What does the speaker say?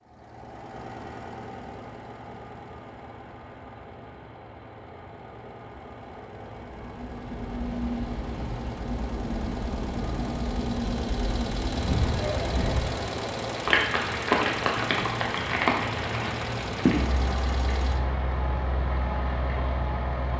(no speech)